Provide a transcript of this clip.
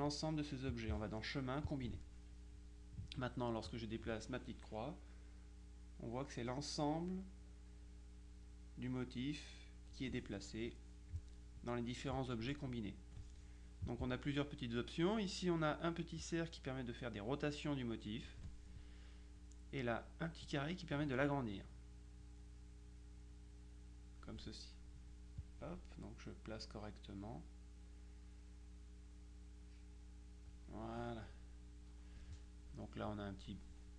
l'ensemble de ces objets. On va dans chemin, combiner. Maintenant, lorsque je déplace ma petite croix, on voit que c'est l'ensemble du motif qui est déplacé dans les différents objets combinés. Donc on a plusieurs petites options. Ici on a un petit cercle qui permet de faire des rotations du motif. Et là un petit carré qui permet de l'agrandir. Comme ceci. Hop, donc je place correctement. Voilà. Donc là on a un petit